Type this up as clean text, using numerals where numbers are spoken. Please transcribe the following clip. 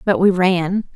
but we ran.